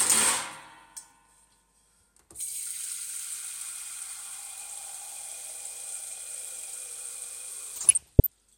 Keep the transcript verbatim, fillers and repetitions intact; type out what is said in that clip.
(no speech)